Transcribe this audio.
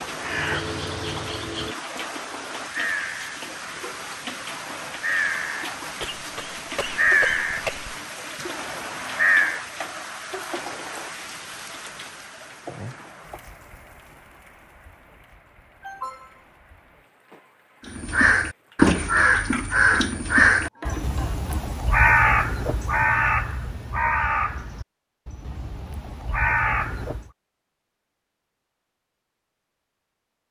(no speech)